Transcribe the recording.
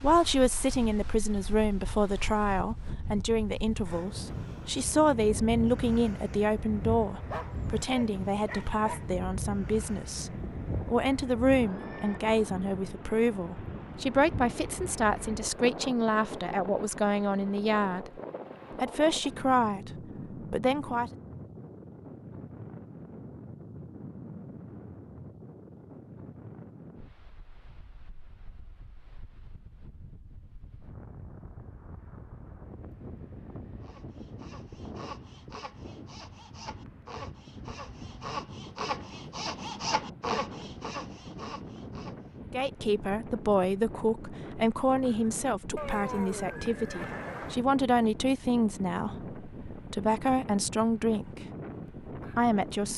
While she was sitting in the prisoner's room before the trial, and during the intervals, she saw these men looking in at the open door, pretending they had to pass there on some business, or enter the room and gaze on her with approval. She broke by fits and starts into screeching laughter at what was going on in the yard. At first she cried, but then quieted. Gatekeeper, the boy, the cook, and Corny himself took part in this activity. She wanted only 2 things now: tobacco and strong drink. I am at your